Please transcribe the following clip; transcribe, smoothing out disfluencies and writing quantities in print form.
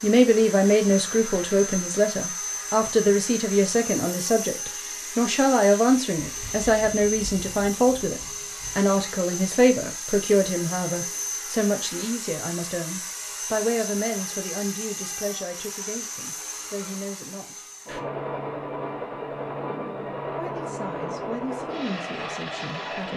You may believe I made no scruple to open his letter, after the receipt of your second on this subject, nor shall I of answering it, as I have no reason to find fault with it. An article in his favour procured him, however, so much the easier, I must own, by way of amends for the undue displeasure I took against him, though he knows it not. Why these sighs, why these feelings here, said she,